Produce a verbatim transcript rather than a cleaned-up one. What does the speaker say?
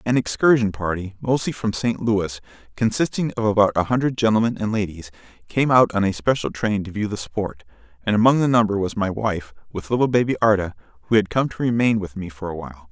An excursion party, mostly from Saint Louis, consisting of about a hundred gentlemen and ladies, came out on a special train to view the sport, and among the number was my wife, with little baby Arda, who had come to remain with me for a while.